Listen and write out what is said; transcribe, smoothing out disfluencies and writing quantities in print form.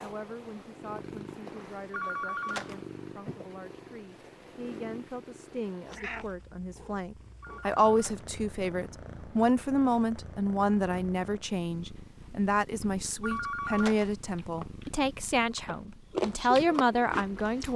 However, when he thought to unseat his rider by brushing against the trunk of a large tree, he again felt the sting of the quirt on his flank. I always have two favorites, one for the moment and one that I never change, and that is my sweet Henrietta Temple. Take Sanch home and tell your mother I'm going to